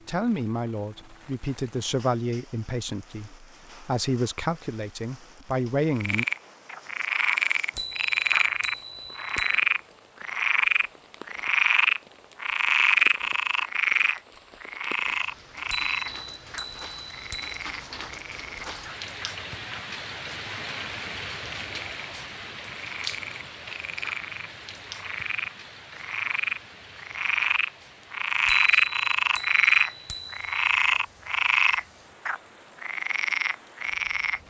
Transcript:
"Tell me, my lord," repeated the chevalier impatiently, as he was calculating, by weighing them,